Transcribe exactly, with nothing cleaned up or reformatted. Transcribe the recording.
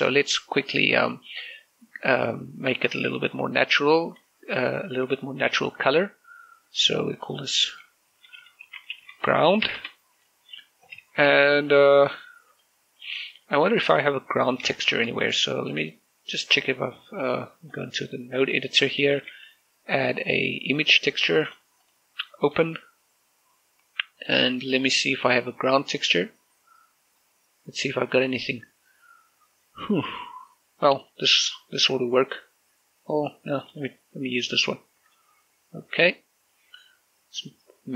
So let's quickly um, uh, make it a little bit more natural, uh, a little bit more natural color. So we call this ground. And uh, I wonder if I have a ground texture anywhere. So let me just check if I've uh, gone to the node editor here, add a image texture, open, and let me see if I have a ground texture. Let's see if I've got anything. Whew. Well, this this ought to work. Oh no, let me let me use this one. Okay.